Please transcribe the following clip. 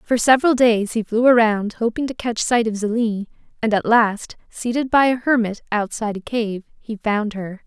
For several days he flew around, hoping to catch sight of Zelene, and at last, seated by a hermit outside a cave, he found her.